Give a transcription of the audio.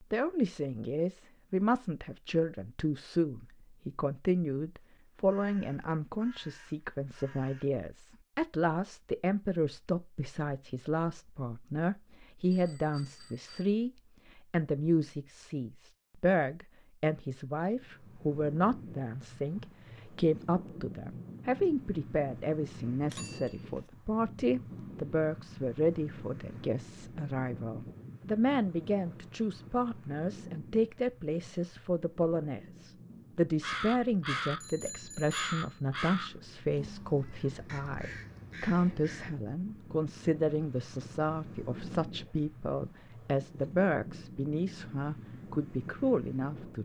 The only thing is, we mustn't have children too soon, he continued, following an unconscious sequence of ideas. At last the Emperor stopped beside his last partner. He had danced with 3, and the music ceased. Berg and his wife, who were not dancing, came up to them. Having prepared everything necessary for the party, the Bergs were ready for their guest's arrival. The men began to choose partners and take their places for the polonaise. The despairing, dejected expression of Natasha's face caught his eye. Countess Helen, considering the society of such people as the Bergs beneath her, could be cruel enough to